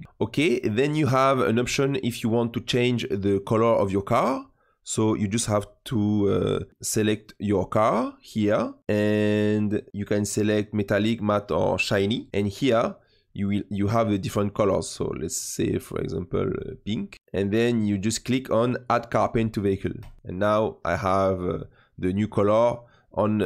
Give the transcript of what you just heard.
Okay, then you have an option if you want to change the color of your car. So you just have to select your car here, and you can select metallic, matte, or shiny. And here you have the different colors. So let's say, for example, pink. And then you just click on Add Car Paint to Vehicle. And now I have the new color on